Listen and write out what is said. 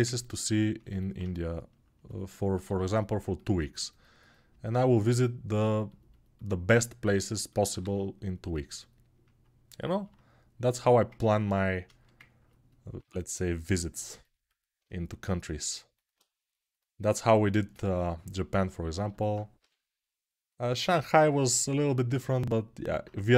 places to see in India, for example, for 2 weeks. And I will visit the best places possible in 2 weeks. You know, that's how I plan my, let's say, visits into countries. That's how we did Japan, for example. Shanghai was a little bit different, but yeah,